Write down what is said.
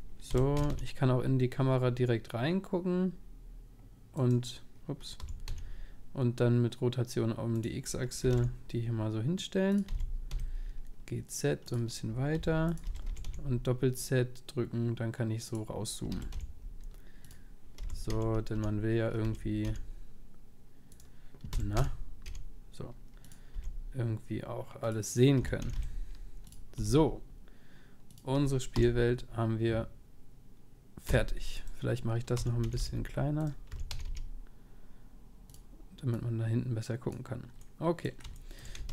So, ich kann auch in die Kamera direkt reingucken und, ups, und dann mit Rotation um die X-Achse die hier mal so hinstellen. GZ so ein bisschen weiter und Doppel-Z drücken, dann kann ich so rauszoomen. So, denn man will ja irgendwie, so, irgendwie auch alles sehen können. So, unsere Spielwelt haben wir fertig. Vielleicht mache ich das noch ein bisschen kleiner, damit man da hinten besser gucken kann. Okay.